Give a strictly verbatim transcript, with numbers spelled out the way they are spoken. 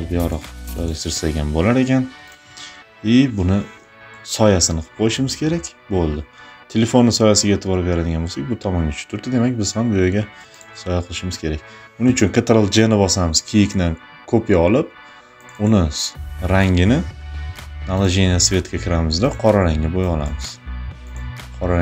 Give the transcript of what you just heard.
Yorug' joylashtirsak ham bo'lar ekan. И buni soyasini qilib qo'yishimiz kerak. Bo'ldi. Telefonni soyasiga e'tibor beradigan bo'lsak, bu tomonga tushib turibdi. Demak, biz ham bu yerga soya qilishimiz kerak. Buning uchun Ctrl J ni bosamiz. Kiyikdan kopiya olib, uni rangini naложение svetga kiramizda qora rangga bo'ya olamiz.